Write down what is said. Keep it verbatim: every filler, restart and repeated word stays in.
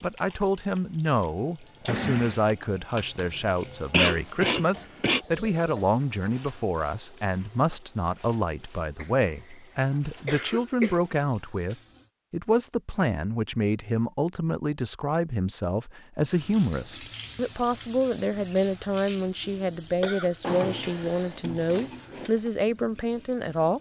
but I told him no, as soon as I could hush their shouts of Merry Christmas, that we had a long journey before us and must not alight by the way. And the children broke out with, it was the plan which made him ultimately describe himself as a humorist. Is it possible that there had been a time when she had debated as to whether she wanted to know Missus Abram Panton at all?